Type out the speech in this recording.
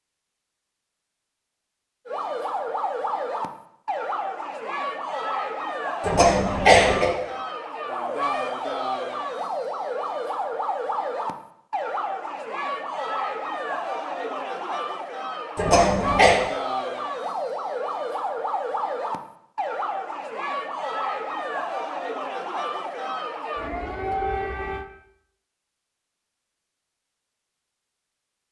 (no speech)